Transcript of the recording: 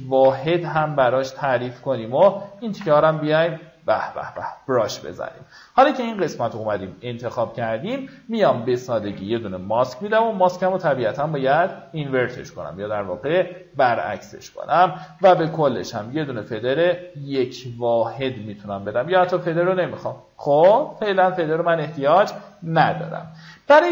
واحد هم براش تعریف کنیم و اینجا هم بیایم به براش بزنیم. حالا که این قسمت رو اومدیم انتخاب کردیم، میام به سادگی یه دونه ماسک میدم و ماسکم رو طبیعتا باید اینورتش کنم یا در واقع برعکسش کنم و به کلش هم یه دونه فدر یک واحد میتونم بدم یا حتی فدر رو نمیخوام. خب فعلا فدر رو من احتیاج ندارم. برای